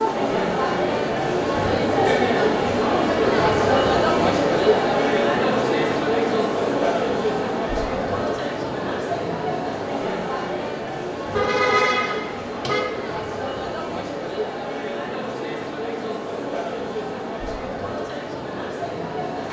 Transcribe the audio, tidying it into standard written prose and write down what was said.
(no speech)